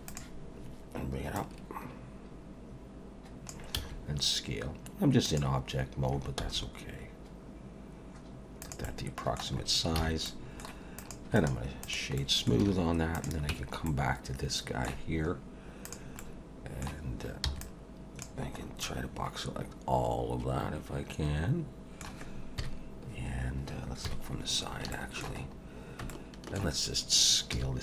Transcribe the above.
and bring it up and scale. I'm just in object mode, but that's okay. Put that the approximate size, and I'm going to shade smooth on that, and then I can come back to this guy here, and I can try to box select all of that if I can. And let's look from the side actually, and let's just scale this